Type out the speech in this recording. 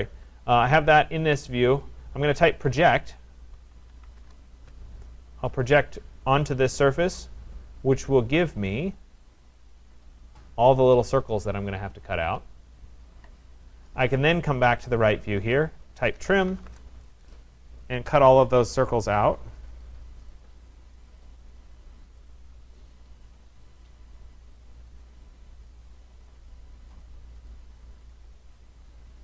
I have that in this view. I'm going to type project. I'll project onto this surface, which will give me all the little circles that I'm going to have to cut out. I can then come back to the right view here, type trim, and cut all of those circles out.